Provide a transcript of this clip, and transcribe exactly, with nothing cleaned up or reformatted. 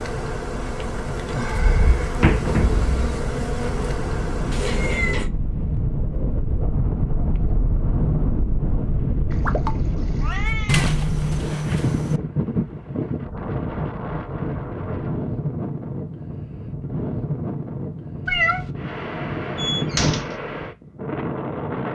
(no speech)